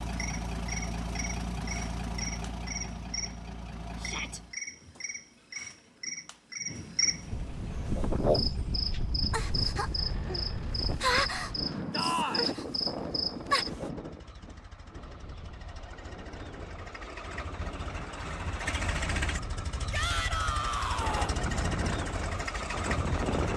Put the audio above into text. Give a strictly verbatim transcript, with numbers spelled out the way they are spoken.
Shit! Die!